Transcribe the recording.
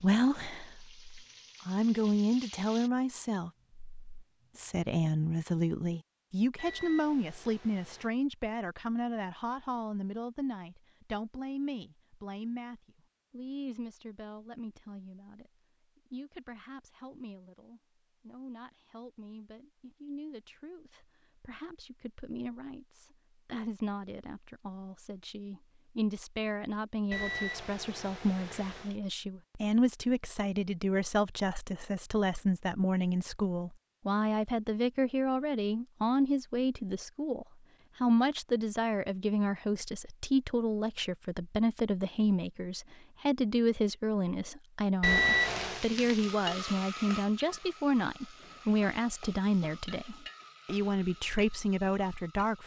"Well, I'm going in to tell her myself," said Ann resolutely. "You catch pneumonia sleeping in a strange bed or coming out of that hot hall in the middle of the night, don't blame me, blame Matthew." "Please, Mr. Bell, let me tell you about it. You could perhaps help me a little. No, not help me, but if you knew the truth, perhaps you could put me to rights. That is not it, after all," said she, in despair at not being able to express herself more exactly as she would. Ann was too excited to do herself justice as to lessons that morning in school. "Why, I've had the vicar here already, on his way to the school. How much the desire of giving our hostess a teetotal lecture for the benefit of the haymakers had to do with his earliness, I don't know. But here he was when I came down just before 9, and we are asked to dine there today." "You want to be traipsing about after dark